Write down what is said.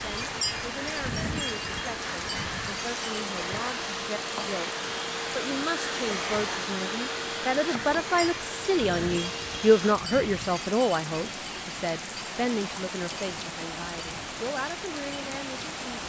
With an air of serious reflection, Professor Lehman wagged his beard. "But you must change birds, Maggie. That little butterfly looks silly on you." "You have not hurt yourself at all, I hope?" he said, bending to look in her face with anxiety. "Go out of the room again, Mrs. Easty.